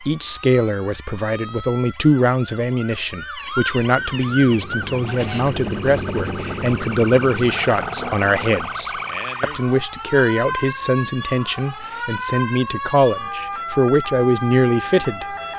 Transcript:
Each scaler was provided with only 2 rounds of ammunition, which were not to be used until he had mounted the breastwork and could deliver his shots on our heads. The captain wished to carry out his son's intention and send me to college, for which I was nearly fitted.